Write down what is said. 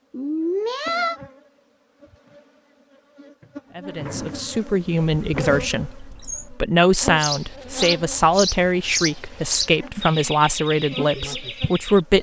Meow. Evidence of superhuman exertion. But no sound, save a solitary shriek, escaped from his lacerated lips, which were bitten